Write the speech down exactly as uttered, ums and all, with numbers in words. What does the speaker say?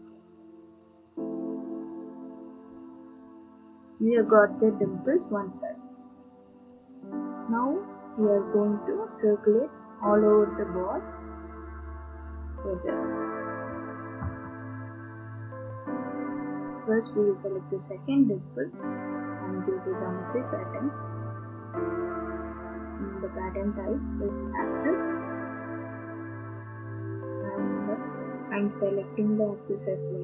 We have got the dimples one side. Now we are going to circle it all over the ball. First we will select the second dimple and do the geometry pattern. And the pattern type is axis. And I'm selecting the axis as well.